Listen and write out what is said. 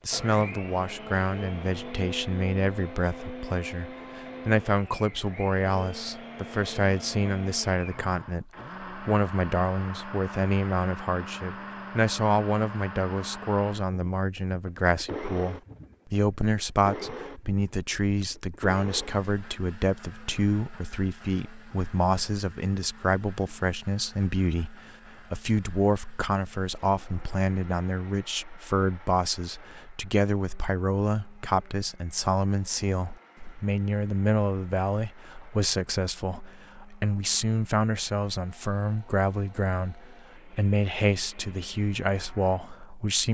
The smell of the washed ground and vegetation made every breath of pleasure, and I found Calypso borealis, the first I had seen on this side of the continent, one of my darlings, worth any amount of hardship, and I saw one of my Douglas squirrels on the margin of a grassy pool. The opener spots beneath the trees, the ground is covered to a depth of 2 or 3 feet with mosses of indescribable freshness and beauty. A few dwarf conifers often planted on their rich furred bosses, together with pyrola, coptis, and Solomon's seal, made near the middle of the valley, was successful, and we soon found ourselves on firm, gravelly ground, and made haste to the huge ice wall, which seemed